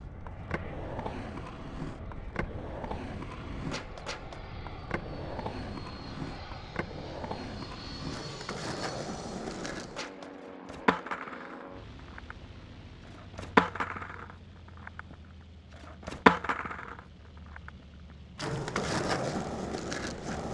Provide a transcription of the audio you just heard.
(no speech)